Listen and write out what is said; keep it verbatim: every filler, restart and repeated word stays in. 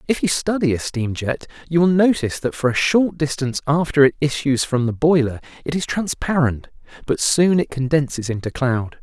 If you study a steam jet, you will notice that for a short distance after it issues from the boiler, it is transparent, but soon it condenses into cloud.